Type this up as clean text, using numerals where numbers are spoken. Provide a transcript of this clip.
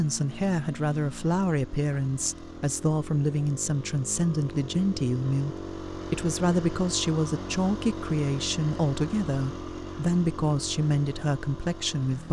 and hair had rather a flowery appearance, as though from living in some transcendently genteel milk. It was rather because she was a chalky creation altogether, than because she mended her complexion with